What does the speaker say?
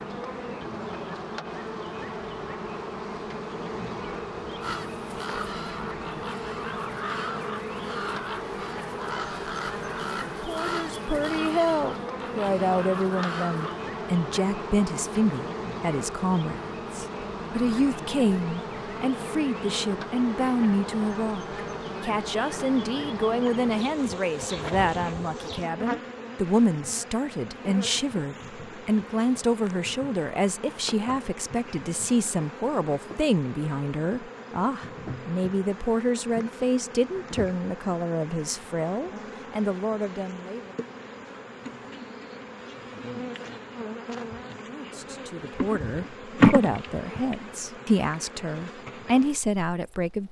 Pretty hell, cried out every one of them, and Jack bent his finger at his comrades. But a youth came and freed the ship and bound me to a rock. Catch us indeed going within a hen's race of that unlucky cabin. The woman started and shivered and glanced over her shoulder as if she half expected to see some horrible thing behind her. Ah, maybe the porter's red face didn't turn the color of his frill, and the Lord of Dunlaven to the porter put out their heads. He asked her, and he set out at break of